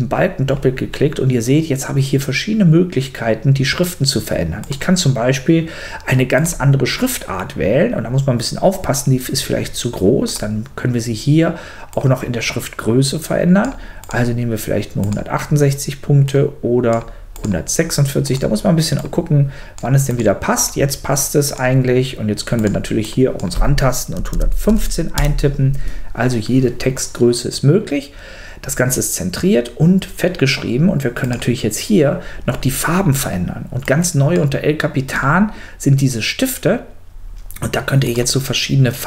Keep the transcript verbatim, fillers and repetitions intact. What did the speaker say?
Balken doppelt geklickt und ihr seht, jetzt habe ich hier verschiedene Möglichkeiten, die Schriften zu verändern. Ich kann zum Beispiel eine ganz andere Schriftart wählen und da muss man ein bisschen aufpassen, die ist vielleicht zu groß, dann können wir sie hier auch noch in der Schriftgröße verändern. Also nehmen wir vielleicht nur hundertachtundsechzig Punkte oder hundertsechsundvierzig, da muss man ein bisschen gucken, wann es denn wieder passt. Jetzt passt es eigentlich und jetzt können wir natürlich hier auch uns rantasten und hundertfünfzehn eintippen. Also jede Textgröße ist möglich. Das Ganze ist zentriert und fett geschrieben und wir können natürlich jetzt hier noch die Farben verändern. Und ganz neu unter El Capitan sind diese Stifte und da könnt ihr jetzt so verschiedene